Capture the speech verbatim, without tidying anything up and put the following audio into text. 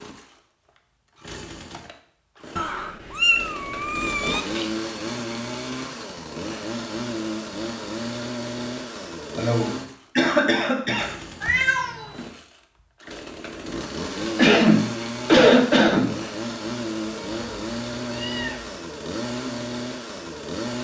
Hello.